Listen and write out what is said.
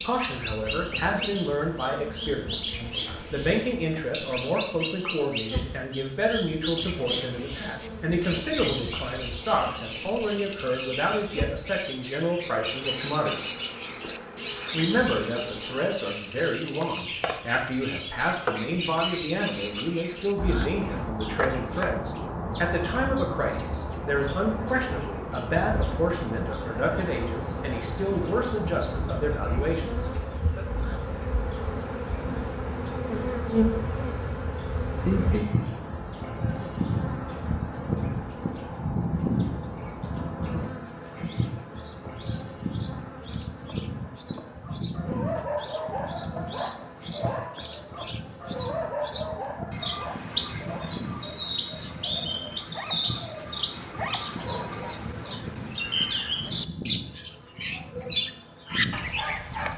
Caution, however, has been learned by experience. The banking interests are more closely coordinated and give better mutual support than in the past, and a considerable decline in stocks has already occurred without it yet affecting general prices of commodities. Remember that the threads are very long. After you have passed the main body of the animal, you may still be in danger from the trailing threads. At the time of a crisis, there is unquestionably a bad apportionment of productive agents and a still worse adjustment of their valuations.